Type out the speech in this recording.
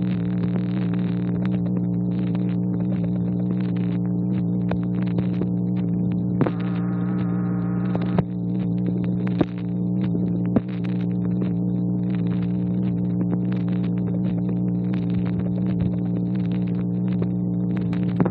(no speech)